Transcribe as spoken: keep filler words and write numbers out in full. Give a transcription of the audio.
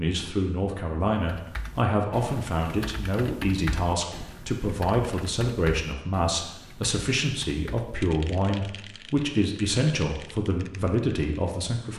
Through North Carolina, I have often found it no easy task to provide for the celebration of Mass a sufficiency of pure wine, which is essential for the validity of the sacrifice.